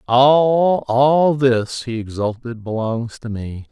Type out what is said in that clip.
All this, he exulted, belongs to me.